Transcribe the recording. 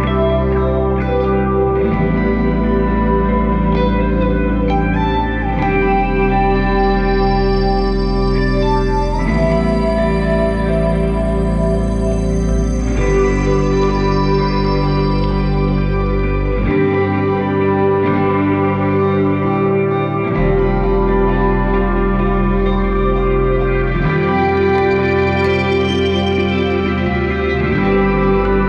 (no speech)